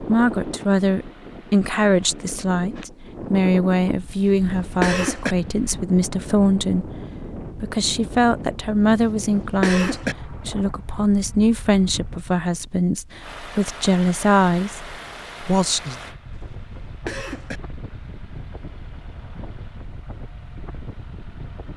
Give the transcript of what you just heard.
Margaret rather encouraged this slight, merry way of viewing her father's acquaintance with Mr. Thornton, because she felt that her mother was inclined to look upon this new friendship of her husband's with jealous eyes. Was